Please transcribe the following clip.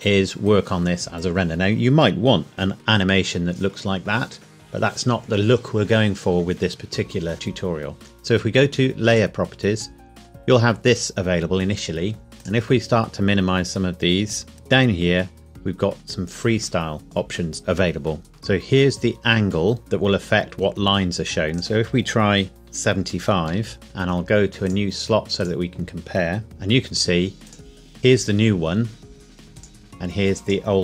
is work on this as a render. Now you might want an animation that looks like that, but that's not the look we're going for with this particular tutorial. So if we go to layer properties, you'll have this available initially. And if we start to minimize some of these, down here, we've got some freestyle options available. So here's the angle that will affect what lines are shown. So if we try 75, and I'll go to a new slot so that we can compare, and you can see here's the new one and here's the old